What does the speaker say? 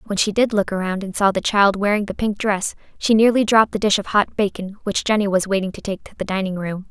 When she did look around and saw the child wearing the pink dress, she nearly dropped the dish of hot bacon, which Jenny was waiting to take to the dining room.